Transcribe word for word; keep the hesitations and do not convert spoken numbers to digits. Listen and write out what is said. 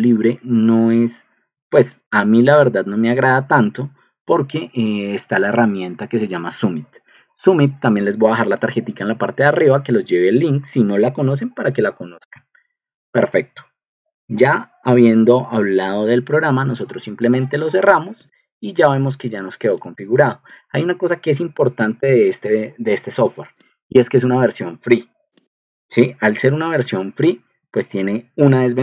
libre no es, pues a mí la verdad no me agrada tanto porque eh, está la herramienta que se llama Summit. Summit, también les voy a dejar la tarjetita en la parte de arriba que los lleve el link si no la conocen para que la conozcan. Perfecto. Ya habiendo hablado del programa, nosotros simplemente lo cerramos y ya vemos que ya nos quedó configurado. Hay una cosa que es importante de este, de este software y es que es una versión free. ¿Sí? Al ser una versión free, pues tiene una desventaja.